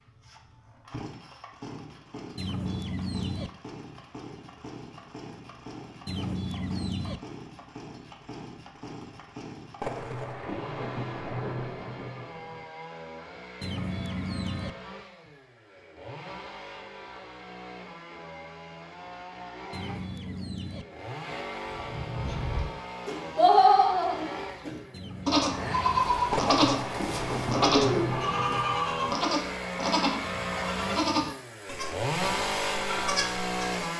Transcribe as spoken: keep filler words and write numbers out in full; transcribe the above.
(no speech)